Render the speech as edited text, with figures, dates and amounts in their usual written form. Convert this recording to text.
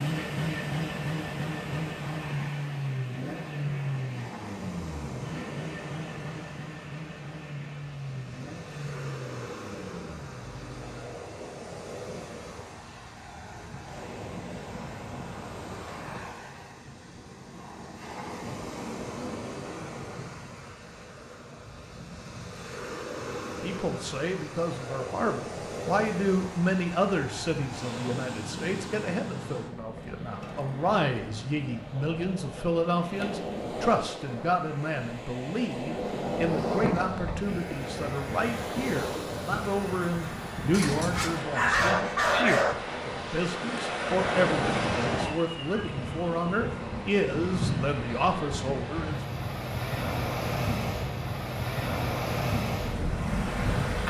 People say because of our harbor. Why do many other cities of the United States get ahead of Philadelphia now? Arise, ye millions of Philadelphians, trust in God and man, and believe in the great opportunities that are right here, not over in New York or Boston, here. For business, for everything that is worth living for on earth is, then the office holder is